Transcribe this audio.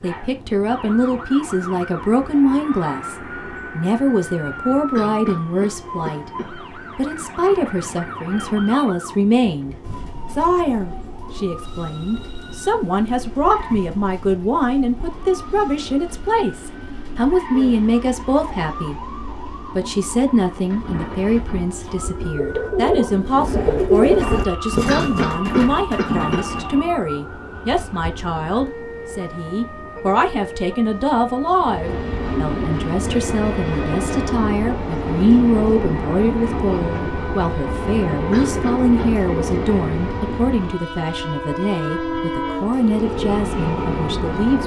They picked her up in little pieces like a broken wine glass. Never was there a poor bride in worse plight. But in spite of her sufferings, her malice remained. "Sire," she exclaimed, "someone has robbed me of my good wine and put this rubbish in its place. Come with me and make us both happy." But she said nothing, and the fairy prince disappeared. "That is impossible, for it is the Duchess of Orleans whom I had promised to marry." "Yes, my child," said he, "for I have taken a dove alive." Belle undressed herself in her best attire, a green robe embroidered with gold, while her fair, loose-falling hair was adorned, according to the fashion of the day, with a coronet of jasmine of which the leaves